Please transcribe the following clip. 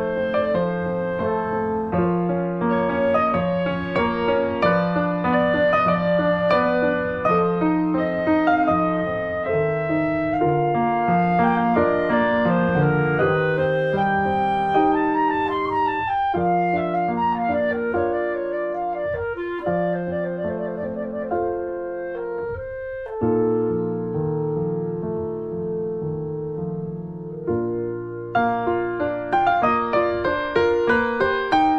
(no speech)